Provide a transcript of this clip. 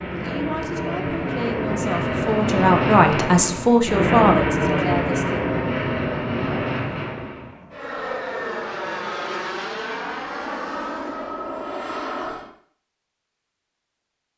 You might as well proclaim yourself a forger outright as force your father to declare this thing.